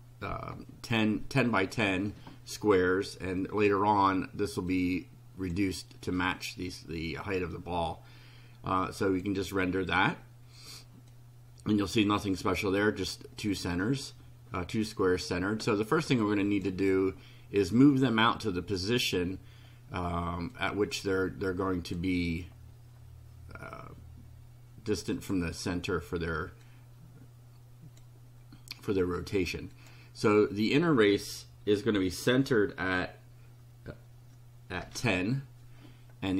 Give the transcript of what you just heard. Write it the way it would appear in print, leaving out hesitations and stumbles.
10 by 10 squares, and later on this will be reduced to match the height of the ball. So we can just render that, and you'll see nothing special there, just two centers, two squares centered. So the first thing we're going to need to do is move them out to the position at which they're going to be distant from the center for their rotation. So the inner race is going to be centered at 10, and